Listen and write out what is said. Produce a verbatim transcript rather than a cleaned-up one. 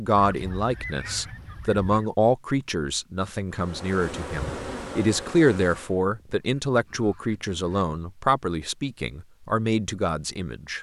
God in likeness, that among all creatures nothing comes nearer to him. It is clear, therefore, that intellectual creatures alone, properly speaking, are made to God's image.